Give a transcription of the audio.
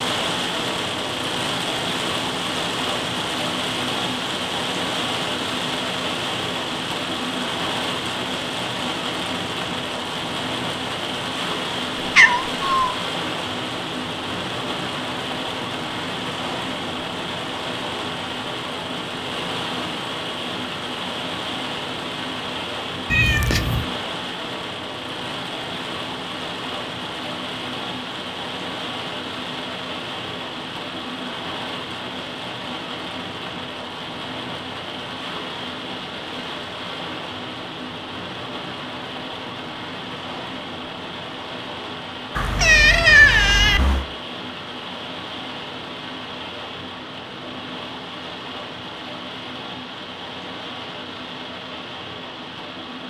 (no speech)